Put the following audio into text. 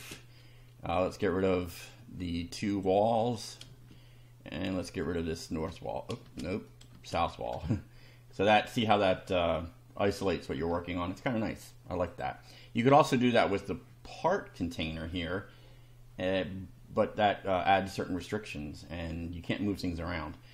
Let's get rid of the 2 walls, and let's get rid of this north wall. Oh, nope, south wall. So that, see how that isolates what you're working on? It's kind of nice. I like that. You could also do that with the part container here, but that adds certain restrictions, and you can't move things around.